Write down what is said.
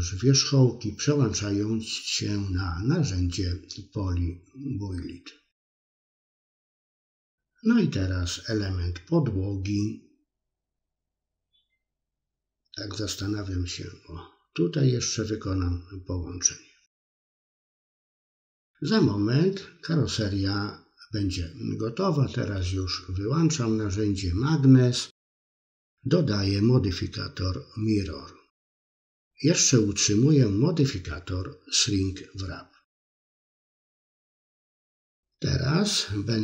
wierzchołki przełączają się na narzędzie Polybuild. No i teraz element podłogi. Tak zastanawiam się, bo tutaj jeszcze wykonam połączenie. Za moment karoseria będzie gotowa. Teraz już wyłączam narzędzie Magnes. Dodaję modyfikator Mirror. Jeszcze utrzymuję modyfikator Shrink Wrap. Teraz będę